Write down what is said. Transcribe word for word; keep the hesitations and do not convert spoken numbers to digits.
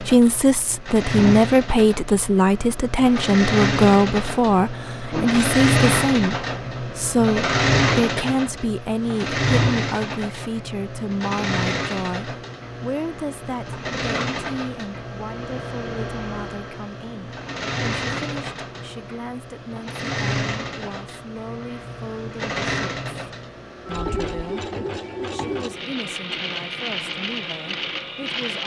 She insists that he never paid the slightest attention to a girl before, and he says the same. So there can't be any hidden ugly feature to mar my joy. Where does that dainty and wonderful little mother come in? When she finished, she glanced at Nancy Ellen while slowly folding the sheets. Montraville, she was innocent when I first knew her. It was